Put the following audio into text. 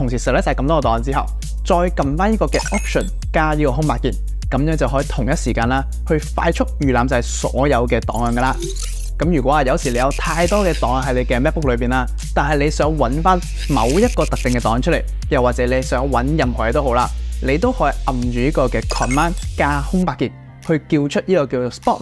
同時 select 晒咁多個檔案之後，再撳翻呢個嘅 option 加呢個空白鍵，咁樣就可以同一時間啦，去快速預覽晒所有嘅檔案噶啦。咁如果有時你有太多嘅檔案喺你嘅 MacBook 裏邊啦，但係你想揾翻某一個特定嘅檔案出嚟，又或者你想揾任何嘢都好啦，你都可以按住呢個嘅 Command 加空白鍵去叫出呢個叫做 Spotlight